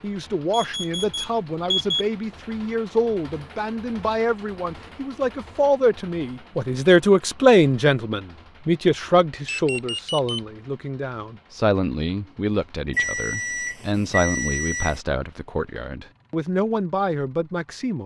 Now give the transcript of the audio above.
He used to wash me in the tub when I was a baby 3 years old, abandoned by everyone. He was like a father to me. What is there to explain, gentlemen? Mitya shrugged his shoulders sullenly, looking down. Silently, we looked at each other, and silently we passed out of the courtyard. With no one by her but Maximo.